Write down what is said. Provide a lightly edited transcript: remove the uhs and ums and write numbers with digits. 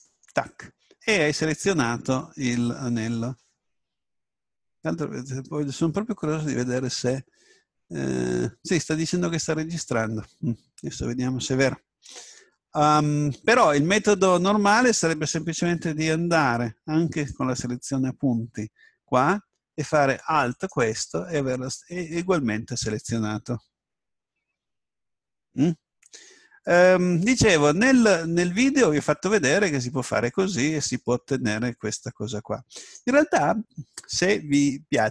Tac. E hai selezionato l'anello. Poi sono proprio curioso di vedere se... sì, sta dicendo che sta registrando. Adesso vediamo se è vero. Però il metodo normale sarebbe semplicemente di andare anche con la selezione a punti qua e fare Alt questo e averlo ugualmente selezionato. Dicevo, nel video vi ho fatto vedere che si può fare così e si può ottenere questa cosa qua. In realtà, se vi piace,